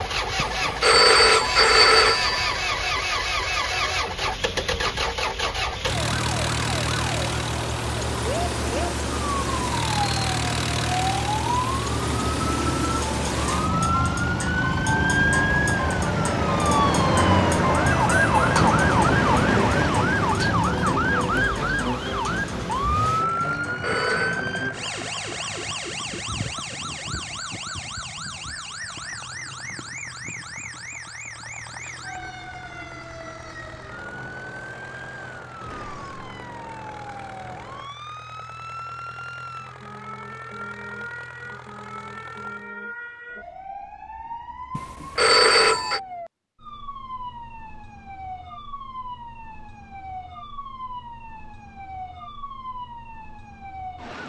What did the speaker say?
(no speech)